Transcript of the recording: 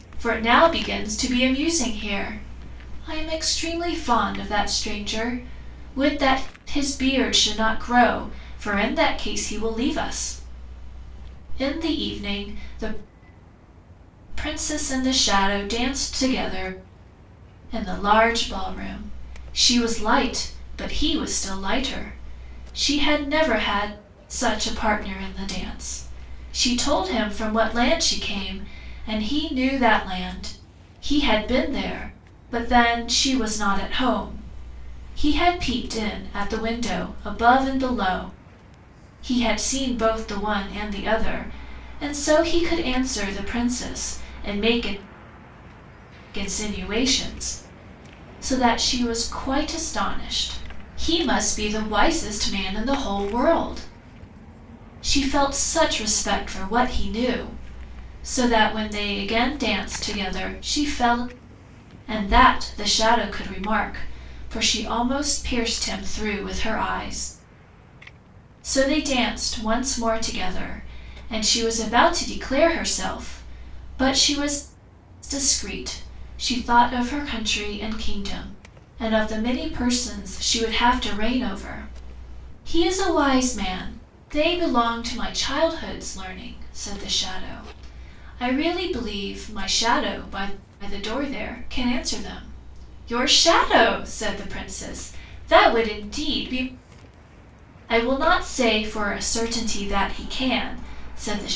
for it now begins to be amusing here. I am extremely fond of that stranger. Would that his beard should not grow, for in that case he will leave us." In the evening, the princess and the shadow danced together in the large ballroom. She was light, but he was still lighter. She had never had such a partner in the dance. She told him from what land she came, and he knew that land. He had been there, but then she was not at home. He had peeped in at the window, above and below. He had seen both the one and the other, and so he could answer the princess and make insinuations, so that she was quite astonished. He must be the wisest man in the whole world. She felt such respect for what he knew, so that when they again danced together, she fell, and that the shadow could remark, for she almost pierced him through with her eyes. So they danced once more together, and she was about to declare herself, but she was discreet. She thought of her country and kingdom, and of the many persons she would have to reign over. "He is a wise man. They belong to my childhood's learning," said the shadow. "I really believe my shadow by the door there can answer them." "Your shadow!" said the princess. "That would indeed be—" "I will not say for a certainty that he can," said the